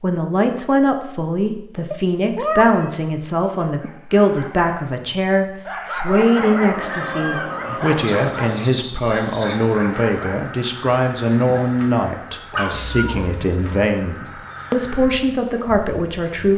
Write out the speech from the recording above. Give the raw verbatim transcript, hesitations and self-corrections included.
When the lights went up fully, the phoenix, balancing itself on the gilded back of a chair, swayed in ecstasy. Whittier, in his poem of Norumbega, describes a Norman knight as seeking it in vain. Those portions of the carpet which are truly